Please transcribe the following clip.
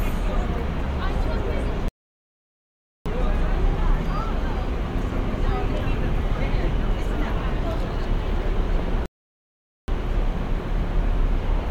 (no speech)